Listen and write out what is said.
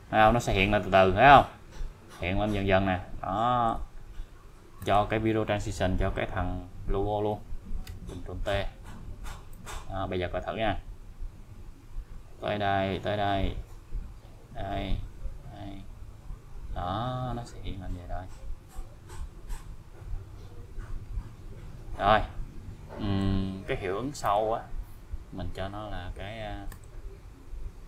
Thấy không? Nó sẽ hiện lên từ từ, thấy không? Hiện lên dần dần nè. Đó, cho cái video transition cho cái thằng logo luôn, Ctrl T. Đó, bây giờ coi thử nha. Tới đây, đây. Đó, nó sẽ hiện lên vậy rồi. Rồi, cái hiệu ứng sau á, mình cho nó là cái